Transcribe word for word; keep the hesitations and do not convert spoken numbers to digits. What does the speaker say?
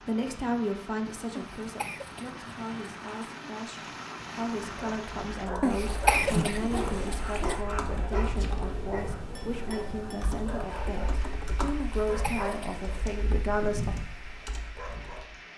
The next time you'll find such a person, look how his eyes flash, how his color comes and goes, and the mannequin is got for the tension of voice, which make him the center of dance. He grows tired of a thing regardless of